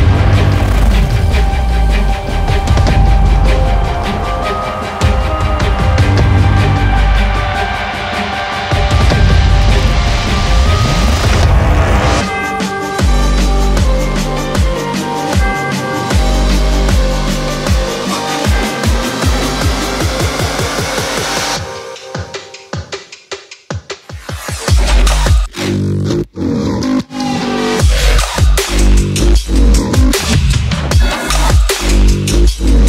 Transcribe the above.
(no speech)